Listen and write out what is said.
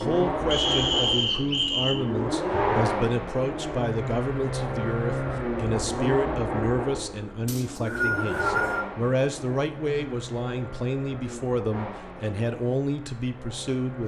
The whole question of improved armaments has been approached by the governments of the earth in a spirit of nervous and unreflecting haste, whereas the right way was lying plainly before them and had only to be pursued with